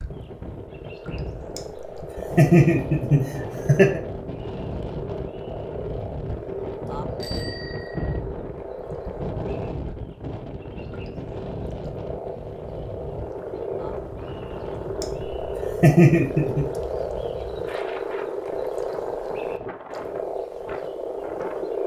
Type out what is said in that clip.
(no speech)